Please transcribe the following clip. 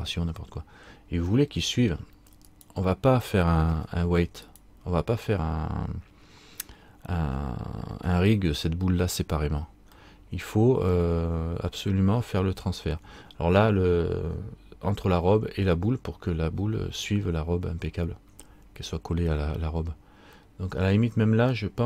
n'importe quoi, et vous voulez qu'ils suivent, on va pas faire un wait, on va pas faire un rig, cette boule là séparément. Il faut absolument faire le transfert. Alors là, entre la robe et la boule, pour que la boule suive la robe impeccable, qu'elle soit collée à la robe. Donc à la limite, même là, je pense